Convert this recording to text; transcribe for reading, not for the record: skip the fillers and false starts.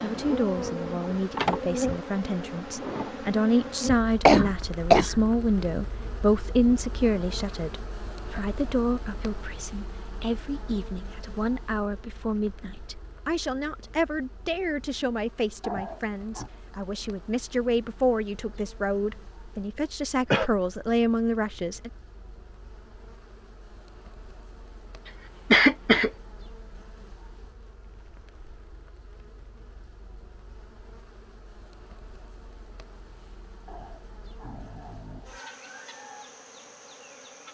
There were 2 doors in the wall immediately facing the front entrance, and on each side of the latter there was a small window, both insecurely shuttered. Try the door of your prison every evening at 1 hour before midnight. I shall not ever dare to show my face to my friends. I wish you had missed your way before you took this road. Then he fetched a sack of pearls that lay among the rushes.